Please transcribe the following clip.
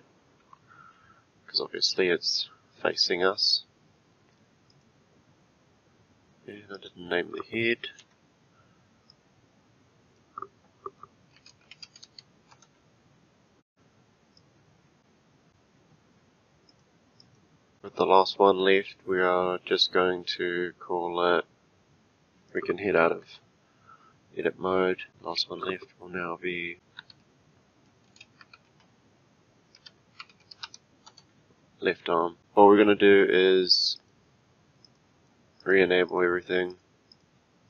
because obviously it's facing us. And I didn't name the head. With the last one left, we are just going to call it, we can head out of edit mode. Last one left will now be left arm. What we're going to do is re-enable everything,